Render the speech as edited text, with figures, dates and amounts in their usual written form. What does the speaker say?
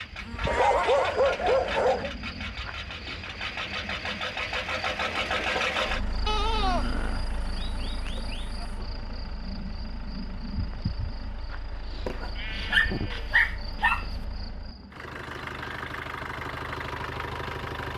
(no speech)